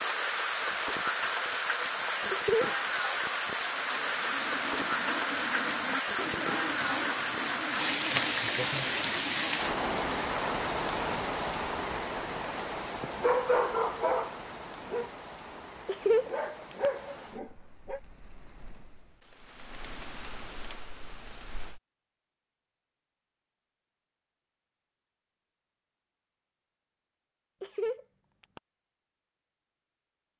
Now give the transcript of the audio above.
(no speech)